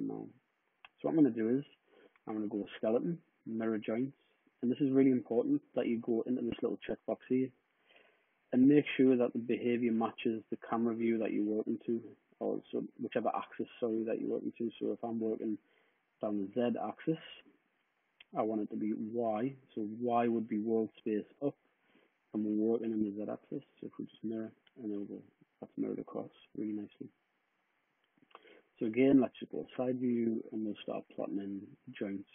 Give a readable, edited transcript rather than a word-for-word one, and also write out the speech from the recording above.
So what I'm going to do is I'm going to go skeleton, mirror joints, and this is really important that you go into this little checkbox here and make sure that the behavior matches the camera view that you're working to, or so whichever axis, that you're working to. So if I'm working down the Z axis, I want it to be Y. So Y would be world space up, and we're working in the Z axis. So if we just mirror, and then we'll go, that's mirrored across really nicely. So again, let's just go side view, and we'll start plotting in joints.